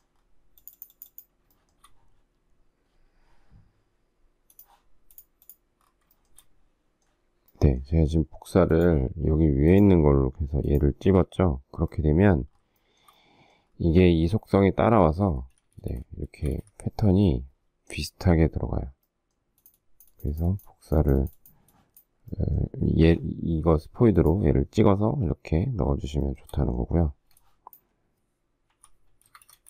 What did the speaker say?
네, 제가 지금 복사를 여기 위에 있는 걸로 해서 얘를 찝었죠. 그렇게 되면 이게 이 속성이 따라와서 네, 이렇게 패턴이 비슷하게 들어가요. 그래서 복사를 이거 스포이드로 얘를 찍어서 이렇게 넣어주시면 좋다는 거고요.